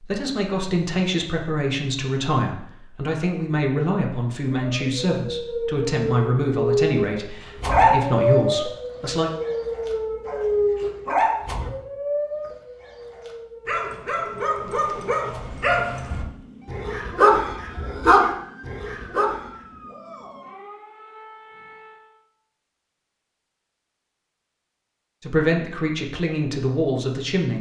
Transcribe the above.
Let us make ostentatious preparations to retire, and I think we may rely upon Fu Manchu's servants to attempt my removal at any rate, if not yours. That's like... to prevent the creature clinging to the walls of the chimney.